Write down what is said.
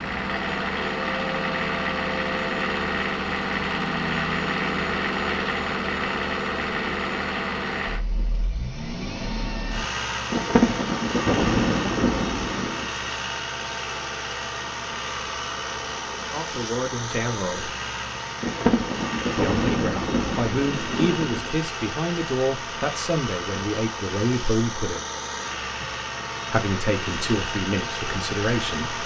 Off the Riding Town Road. The only ground by whom evil was kissed behind the door that Sunday when we ate the roly-poly pudding. Having taken 2 or 3 minutes for consideration,